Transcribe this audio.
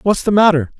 What's the matter?